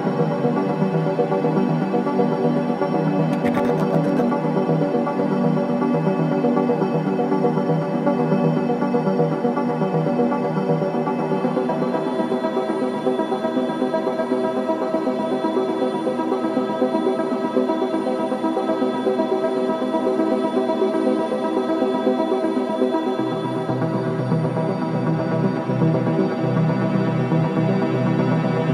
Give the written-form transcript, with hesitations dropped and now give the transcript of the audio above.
(no speech)